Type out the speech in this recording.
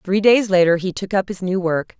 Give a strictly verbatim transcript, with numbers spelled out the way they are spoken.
Three days later, he took up his new work,